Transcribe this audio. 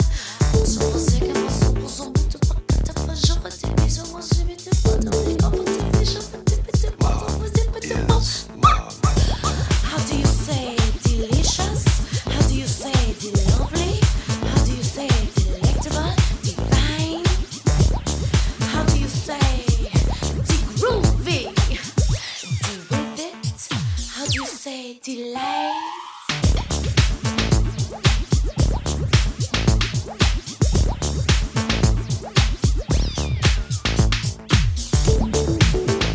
(no speech)